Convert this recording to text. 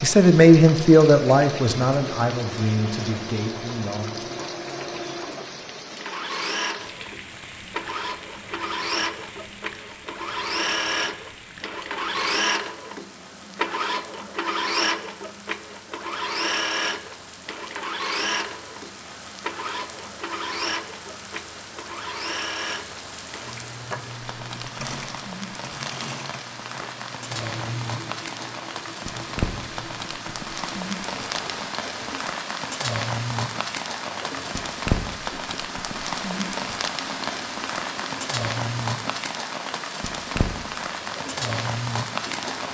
He said it made him feel that life was not an idle dream to be gaping on.